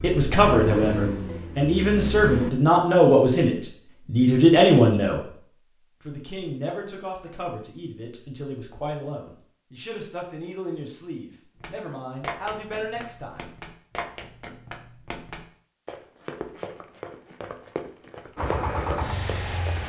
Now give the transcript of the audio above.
It was covered, however, and even the servant did not know what was in it, neither did anyone know, for the King never took off the cover to eat of it until he was quite alone. "You should have stuck the needle in your sleeve. Never mind, I'll do better next time."